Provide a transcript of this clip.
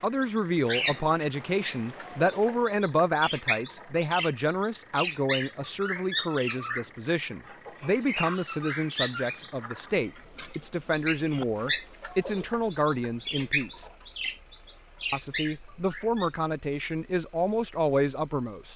Others reveal, upon education, that over and above appetites, they have a generous, outgoing, assertively courageous disposition. They become the citizen subjects of the state, its defenders in war, its internal guardians in peace. In philosophy, the former connotation is almost always uppermost.